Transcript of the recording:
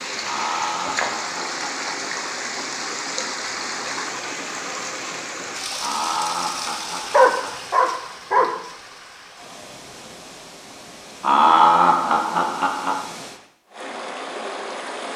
(no speech)